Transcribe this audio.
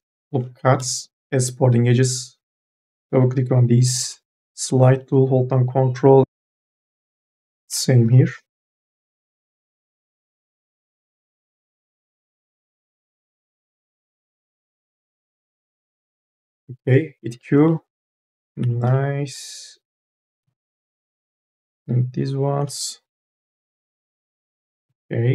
look cuts as supporting edges. Double click on these. Slide tool, hold down Control. Same here. Okay, hit Q. Nice. And these ones. Okay.